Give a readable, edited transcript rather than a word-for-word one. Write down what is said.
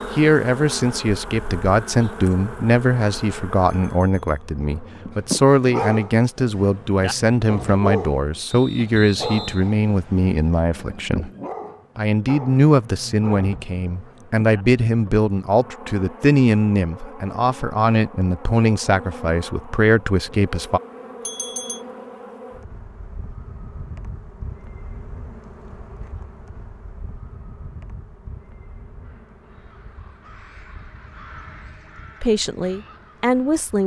Here, ever since he escaped the God-sent doom, never has he forgotten or neglected me. But sorely and against his will do I send him from my doors, so eager is he to remain with me in my affliction. I indeed knew of the sin when he came, and I bid him build an altar to the Thynian nymph, and offer on it an atoning sacrifice with prayer to escape his father. Patiently, and whistling